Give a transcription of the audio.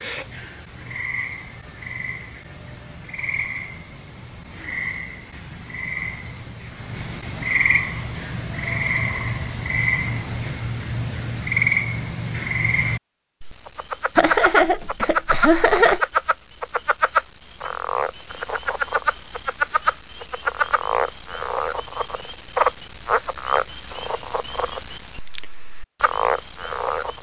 (no speech)